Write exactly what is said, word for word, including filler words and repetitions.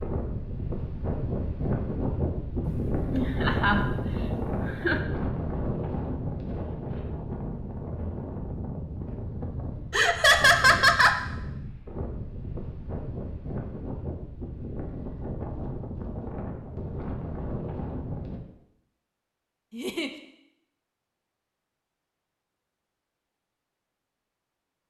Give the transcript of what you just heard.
(no speech)